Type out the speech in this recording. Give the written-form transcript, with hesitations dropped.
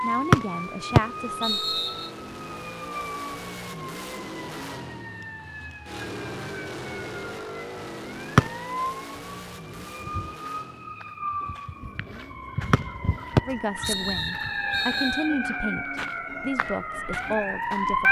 Now and again, a shaft of sun. Every gust of wind. I continued to paint. These books is old and difficult.